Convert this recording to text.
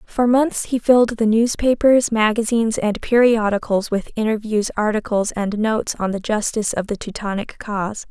For months he filled the newspapers, magazines, and periodicals with interviews, articles, and notes on the justice of the Teutonic cause.